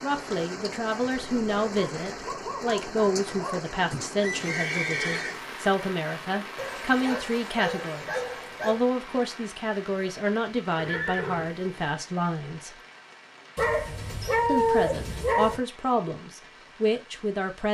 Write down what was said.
Roughly, the travelers who now visit, like those who for the past century have visited South America, come in 3 categories, although of course these categories are not divided by hard and fast lines. The present offers problems which, with our present